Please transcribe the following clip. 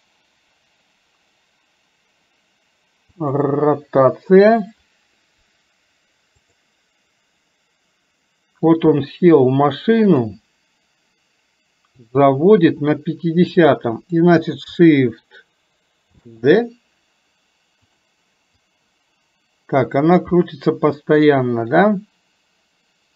Ротация. Вот он сел в машину, заводит на 50-м, и значит Shift-D. Так, она крутится постоянно, да?